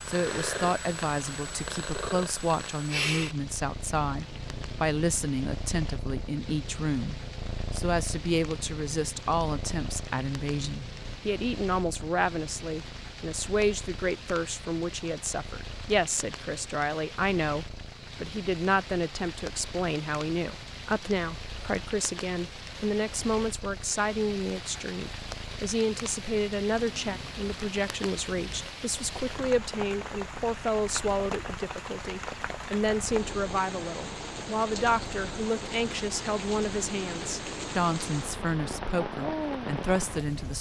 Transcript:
so it was thought advisable to keep a close watch on their movements outside by listening attentively in each room, so as to be able to resist all attempts at invasion. He had eaten almost ravenously and assuaged the great thirst from which he had suffered. "Yes," said Chris dryly, "I know," but he did not then attempt to explain how he knew. "Up now," cried Chris again, and the next moments were exciting in the extreme, as he anticipated another check when the projection was reached. This was quickly obtained, and the poor fellow swallowed it with difficulty, and then seemed to revive a little, while the doctor, who looked anxious, held one of his hands. Johnson's furnace poker, and thrust it into the